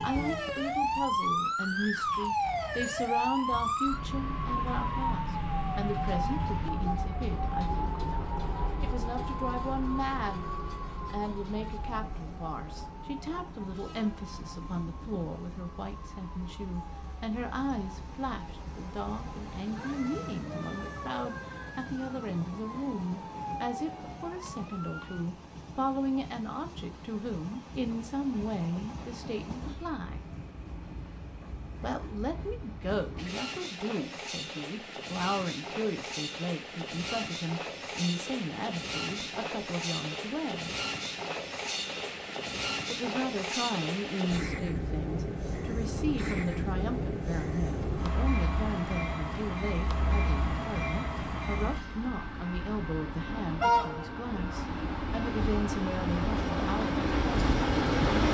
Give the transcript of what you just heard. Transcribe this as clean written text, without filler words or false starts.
I like little puzzle and mystery. They surround our future and our past, and the present could be insipid, I think now. It was enough to drive one mad, and would make a capital farce. She tapped a little emphasis upon the floor with her white satin shoe, and her eyes flashed with a dark and angry meaning among the crowd at the other end of the room, as if for a second or two following an object to whom, in some way, the statement applied. "Well, let me go, that'll do," said he, glowering curiously at Blake, who confronted him in the same attitude a couple of yards away. It was rather trying, in this state of things, to receive from the triumphant baronet, the only parenthetical dear Lake, I beg your pardon, a rough knock on the elbow of the hand that held his glass, and it was then summarily hustled out of the parlour.